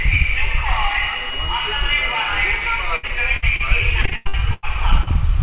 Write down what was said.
(no speech)